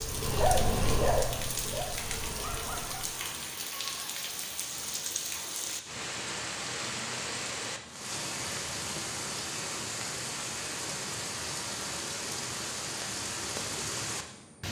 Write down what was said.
(no speech)